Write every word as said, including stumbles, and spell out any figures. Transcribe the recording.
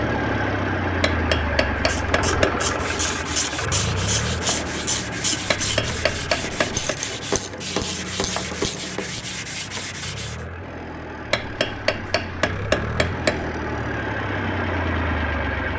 (no speech)